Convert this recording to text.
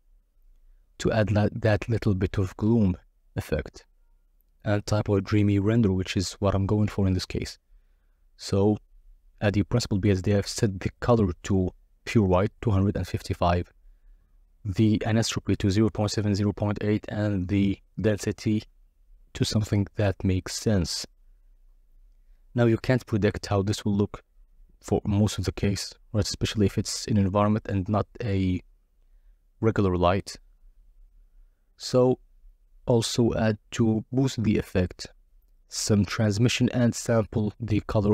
to add that little bit of gloom effect and type of dreamy render, which is what I'm going for in this case. So at the principal BSD, I've set the color to pure white 255, the anisotropy to 0.7, 0.8, and the density to something that makes sense. Now you can't predict how this will look for most of the case, right? Especially if it's in an environment and not a regular light. So also add, to boost the effect, some transmission and sample the color